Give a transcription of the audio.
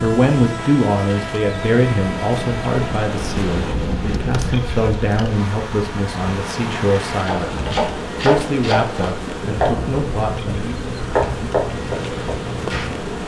For when with 2 honors they had buried him also hard by the sea, they cast themselves down in helplessness on the seashore silent, closely wrapped up, and took no thought to the evil.